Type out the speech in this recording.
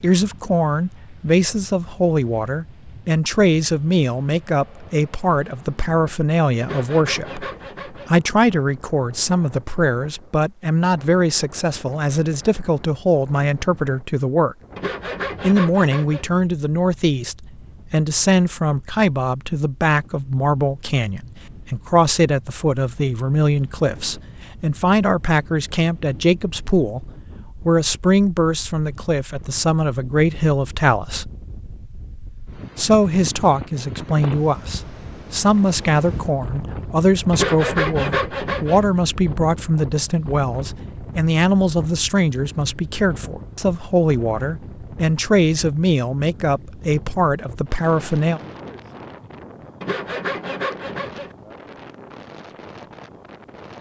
ears of corn, vases of holy water, and trays of meal make up a part of the paraphernalia of worship. I try to record some of the prayers, but am not very successful as it is difficult to hold my interpreter to the work. In the morning we turn to the northeast and descend from Kaibab to the back of Marble Canyon and cross it at the foot of the Vermilion Cliffs and find our packers camped at Jacob's Pool, where a spring bursts from the cliff at the summit of a great hill of talus. So his talk is explained to us. Some must gather corn, others must go for wood, water must be brought from the distant wells, and the animals of the strangers must be cared for. Of holy water and trays of meal make up a part of the paraphernalia.